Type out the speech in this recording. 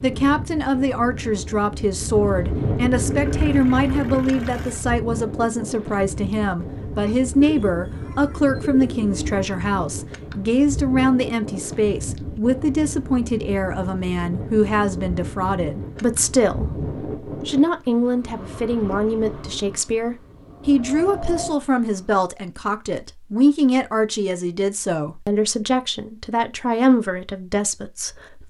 The captain of the archers dropped his sword, and a spectator might have believed that the sight was a pleasant surprise to him, but his neighbor, a clerk from the king's treasure house, gazed around the empty space with the disappointed air of a man who has been defrauded. But still, should not England have a fitting monument to Shakespeare? He drew a pistol from his belt and cocked it, winking at Archie as he did so. Under subjection to that triumvirate of despots,